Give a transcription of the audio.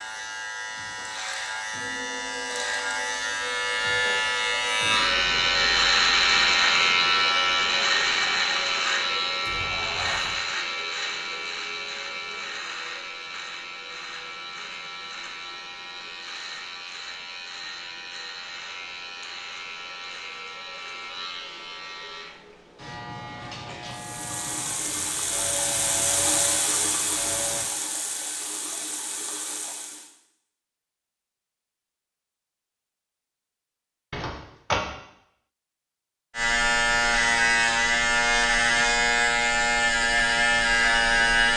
(no speech)